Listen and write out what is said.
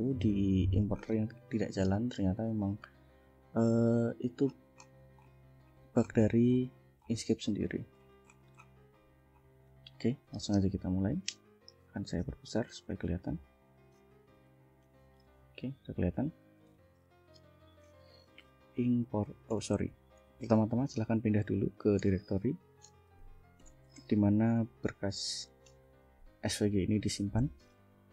di importer yang tidak jalan, ternyata memang itu bug dari Inkscape sendiri. Oke, langsung aja kita mulai. Akan saya perbesar supaya kelihatan. Oke, sudah kelihatan. Pertama-tama silahkan pindah dulu ke direktori dimana berkas SVG ini disimpan.